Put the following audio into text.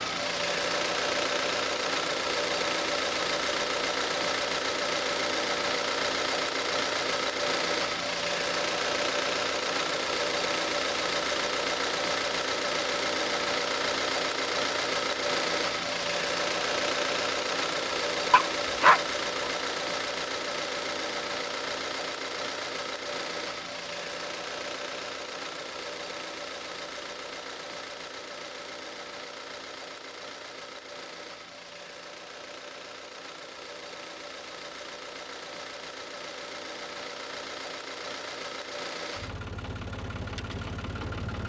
(no speech)